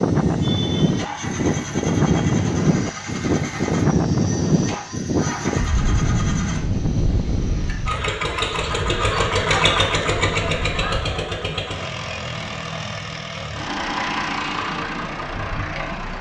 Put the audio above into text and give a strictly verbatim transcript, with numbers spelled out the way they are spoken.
(no speech)